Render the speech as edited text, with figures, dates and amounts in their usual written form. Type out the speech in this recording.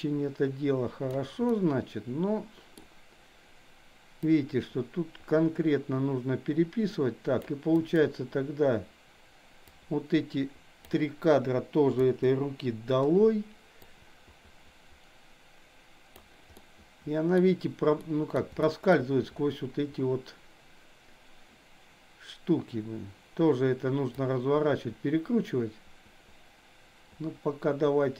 Очень это дело хорошо, значит, но видите, что тут конкретно нужно переписывать. Так, и получается тогда вот эти 3 кадра тоже этой руки долой. И она, видите, проскальзывает сквозь вот эти вот штуки. Тоже это нужно разворачивать, перекручивать. Ну, пока давайте